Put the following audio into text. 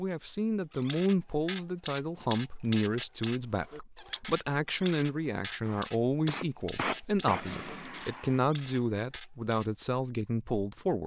We have seen that the moon pulls the tidal hump nearest to its back, but action and reaction are always equal and opposite. It cannot do that without itself getting pulled forward.